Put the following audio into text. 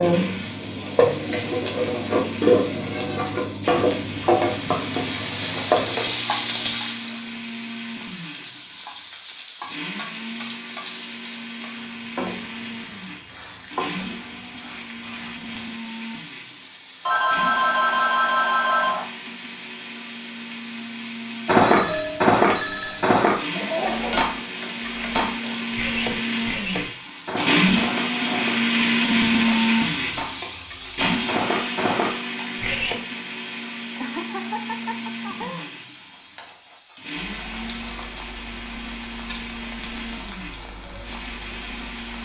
(no speech)